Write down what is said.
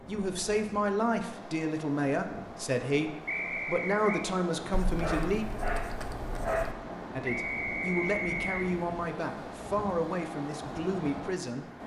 "You have saved my life, dear little Maya," said he, "but now the time has come for me to leap." Added, "You will let me carry you on my back, far away from this gloomy prison?"